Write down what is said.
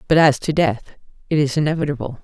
But as to death, it is inevitable.